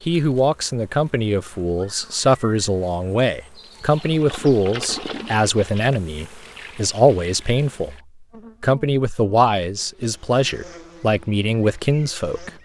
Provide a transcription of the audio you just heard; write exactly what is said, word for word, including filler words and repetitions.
He who walks in the company of fools suffers a long way. Company with fools, as with an enemy, is always painful. Company with the wise is pleasure, like meeting with kinsfolk.